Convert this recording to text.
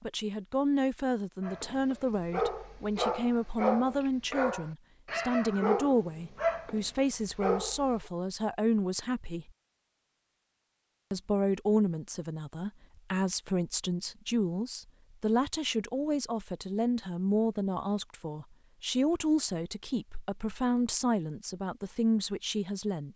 But she had gone no further than the turn of the road when she came upon a mother and children standing in a doorway, whose faces were as sorrowful as her own was happy. As borrowed ornaments of another, as, for instance, jewels, the latter should always offer to lend her more than are asked for. She ought also to keep a profound silence about the things which she has lent.